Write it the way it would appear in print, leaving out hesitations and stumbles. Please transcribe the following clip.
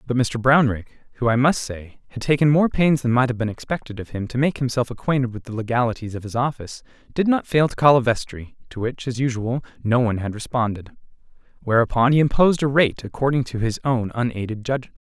But Mr. Brownrigg, who I must say had taken more pains than might have been expected of him to make himself acquainted with the legalities of his office, did not fail to call a vestry, to which, as usual, no one had responded. Whereupon he imposed a rate according to his own unaided judgment.